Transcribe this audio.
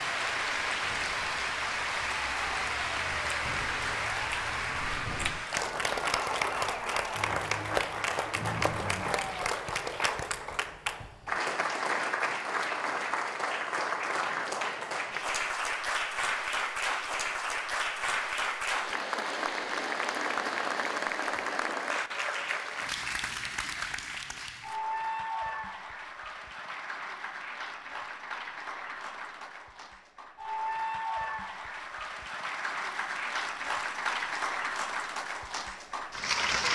(no speech)